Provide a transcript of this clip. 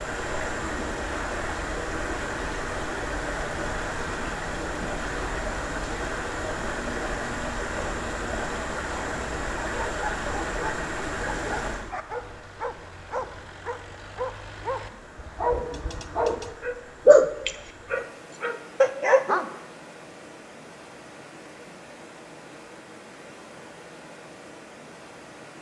(no speech)